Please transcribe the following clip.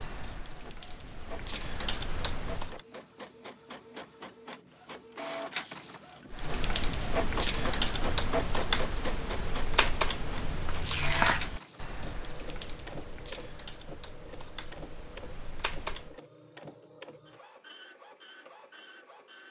(no speech)